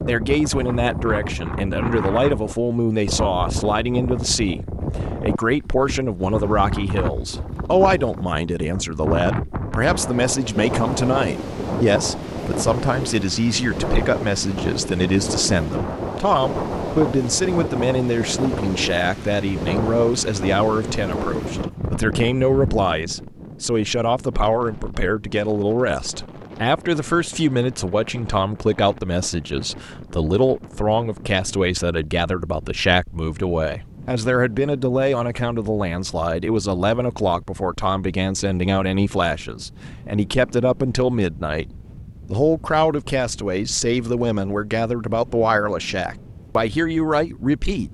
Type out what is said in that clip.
Their gaze went in that direction, and under the light of a full moon they saw, sliding into the sea, a great portion of one of the rocky hills. "Oh, I don't mind it," answered the lad. "Perhaps the message may come tonight." "Yes, but sometimes it is easier to pick up messages than it is to send them." Tom, who had been sitting with the men in their sleeping shack that evening, rose as the hour of 10 approached. But there came no replies, so he shut off the power and prepared to get a little rest. After the first few minutes of watching Tom click out the messages, the little throng of castaways that had gathered about the shack moved away. As there had been a delay on account of the landslide, it was 11 o'clock before Tom began sending out any flashes, and he kept it up until midnight. The whole crowd of castaways, save the women, were gathered about the wireless shack. "I hear you right. Repeat."